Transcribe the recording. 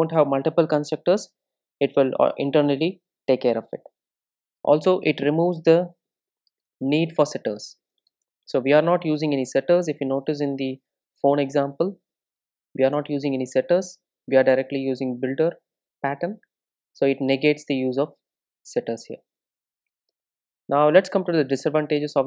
have multiple constructors, it will internally take care of it. Also, it removes the need for setters. So we are not using any setters. If you notice in the phone example, we are not using any setters. We are directly using builder pattern. So it negates the use of setters here. Now let's come to the disadvantages of